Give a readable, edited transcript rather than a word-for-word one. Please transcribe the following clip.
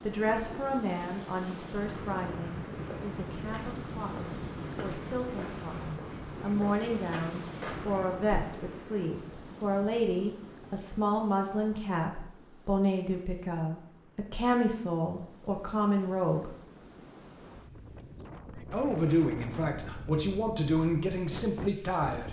The dress for a man on his first rising is a cap of cotton or silken cotton, a morning gown, or a vest with sleeves. For a lady, a small muslin cap (bonnet de percale), a camisole or common robe. Overdoing, in fact, what you want to do and getting simply tired.